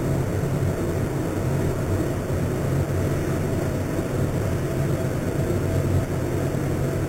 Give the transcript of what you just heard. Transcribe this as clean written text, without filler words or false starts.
(no speech)